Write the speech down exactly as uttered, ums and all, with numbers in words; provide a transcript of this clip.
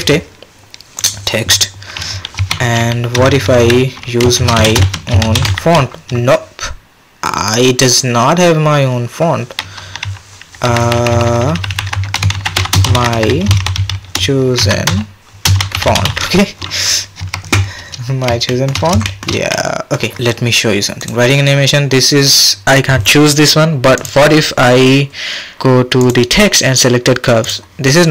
a text. And what if I use my own font? Nope, I does not have my own font. Uh, my chosen font. Okay, my chosen font. Yeah, okay, let me show you something. Writing animation. This is, I can't choose this one, but what if I go to the text and selected curves? This is